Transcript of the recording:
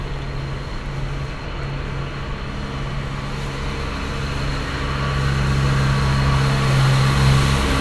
(no speech)